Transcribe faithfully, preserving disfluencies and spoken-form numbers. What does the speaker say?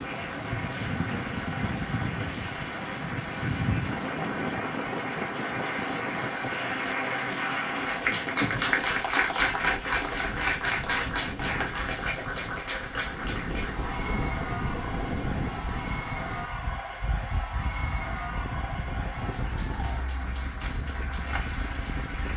(no speech)